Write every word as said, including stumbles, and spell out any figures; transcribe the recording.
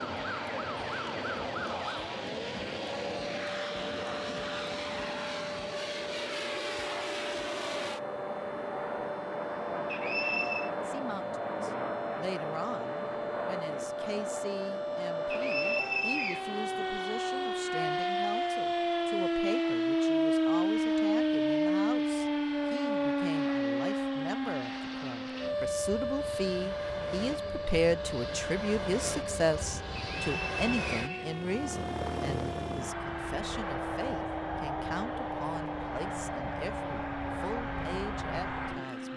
Later on, when as K C M P, he refused the position of standing counsel to a paper which he was always attacking in the House. He became a life member of the club. For a suitable fee, he is prepared to attribute his success to anything in reason, and his confession of faith can count upon place in every full-page advertisement.